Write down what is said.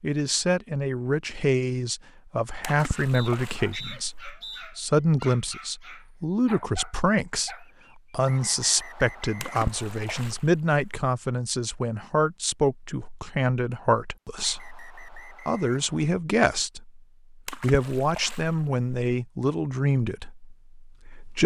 It is set in a rich haze of half-remembered occasions, sudden glimpses, ludicrous pranks, unsuspected observations, midnight confidences when heart spoke to candid heartless. Others we have guessed. We have watched them when they little dreamed it.